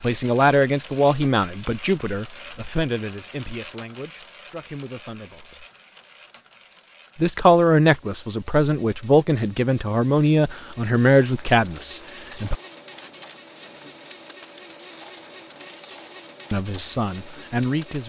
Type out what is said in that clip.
Placing a ladder against the wall, he mounted, but Jupiter, offended at his impious language, struck him with a thunderbolt. This collar or necklace was a present which Vulcan had given to Harmonia on her marriage with Cadmus, and of his son, and wreaked his